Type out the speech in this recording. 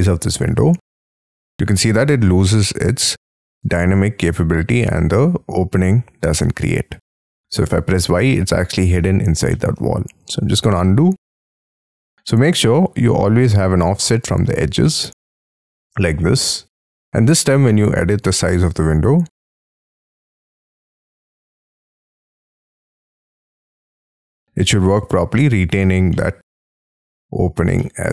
of this window, you can see that it loses its dynamic capability and the opening doesn't create. So if I press Y, it's actually hidden inside that wall. So I'm just going to undo. So make sure you always have an offset from the edges like this. And this time when you edit the size of the window, it should work properly, retaining that opening as